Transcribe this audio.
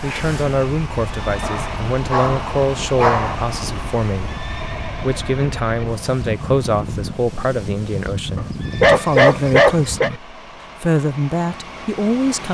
We turned on our Ruhmkorff devices and went along a coral shoal in the process of forming, which given time will someday close off this whole part of the Indian Ocean. To follow it very closely. Further than that, he always comes